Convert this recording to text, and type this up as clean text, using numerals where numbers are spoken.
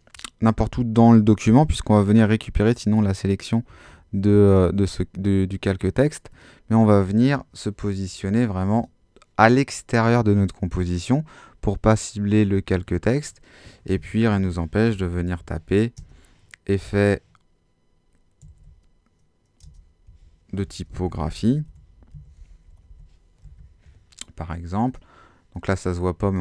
n'importe où dans le document, puisqu'on va venir récupérer sinon la sélection du calque texte, mais on va venir se positionner vraiment à l'extérieur de notre composition pour pas cibler le calque texte, et puis rien ne nous empêche de venir taper effet de typographie par exemple. Donc là ça se voit pas, mais